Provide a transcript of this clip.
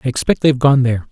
I expect they've gone there.